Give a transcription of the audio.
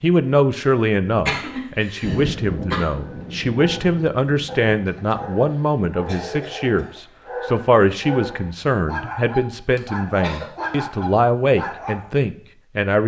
He would know surely enough, and she wished him to know. She wished him to understand that not one moment of his 6 years, so far as she was concerned, had been spent in vain. She used to lie awake and think, and I